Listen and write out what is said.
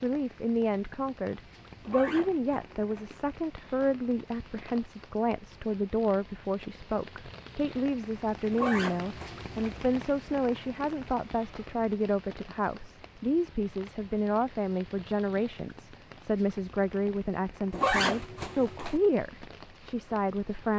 relief in the end conquered, though even yet there was a second hurriedly apprehensive glance toward the door before she spoke. "Kate leaves this afternoon, you know, and it's been so snowy she hasn't thought best to try to get over to the house. These pieces have been in our family for generations," said Mrs. Greggory with an accent of pride. "So queer," she sighed with a frown.